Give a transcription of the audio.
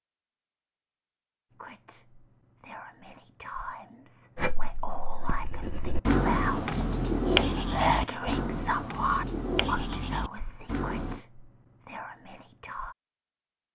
There are many times where all I can think about is murdering someone. Want to know a secret? There are many times.